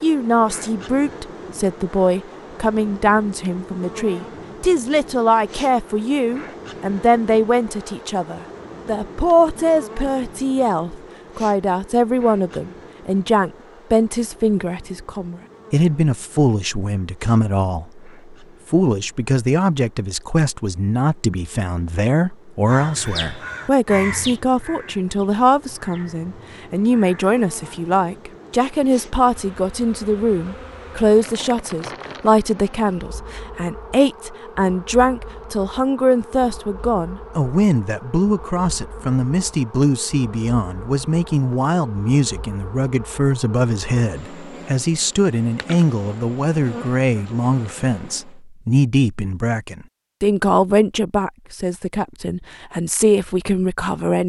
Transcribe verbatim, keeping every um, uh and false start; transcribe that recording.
"You nasty brute," said the boy, coming down to him from the tree. "'Tis little I care for you." And then they went at each other. "The porter's purty elf," cried out every one of them, and Jack bent his finger at his comrade. It had been a foolish whim to come at all. Foolish because the object of his quest was not to be found there or elsewhere. "We're going to seek our fortune till the harvest comes in, and you may join us if you like." Jack and his party got into the room, closed the shutters, lighted the candles, and ate and drank till hunger and thirst were gone. A wind that blew across it from the misty blue sea beyond was making wild music in the rugged firs above his head as he stood in an angle of the weather-grey longer fence, knee-deep in bracken. "Think I'll venture back," says the captain, "and see if we can recover any